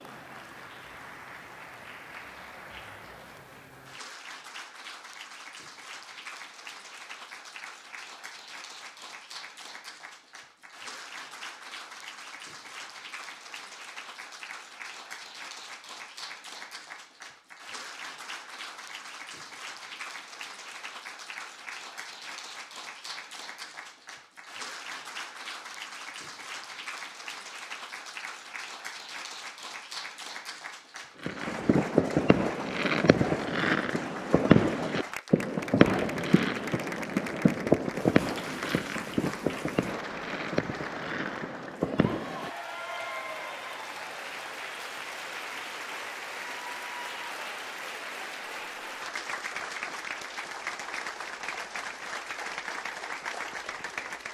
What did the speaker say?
(no speech)